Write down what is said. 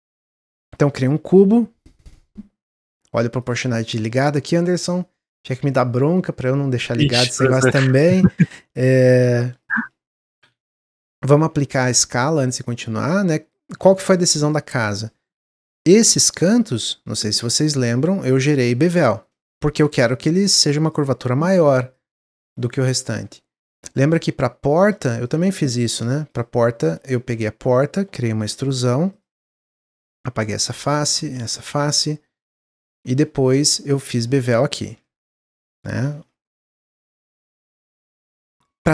Então eu criei um cubo. Olha a proporcionalidade ligada aqui, Anderson. Tinha que me dar bronca pra eu não deixar ligado esse negócio também. Vamos aplicar a escala antes de continuar, né? Qual que foi a decisão da casa? Esses cantos, não sei se vocês lembram, eu gerei bevel, porque eu quero que ele seja uma curvatura maior do que o restante. Lembra que para a porta, eu também fiz isso, né? Para a porta, eu peguei a porta, criei uma extrusão, apaguei essa face, e depois eu fiz bevel aqui, né?